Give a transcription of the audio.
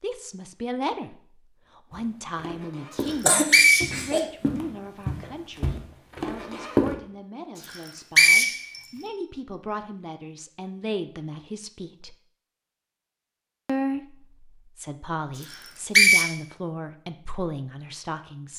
This must be a letter. One time when the king, the great ruler of our country, held his court in the meadow close by, many people brought him letters and laid them at his feet. "Sir," said Polly, sitting down on the floor and pulling on her stockings.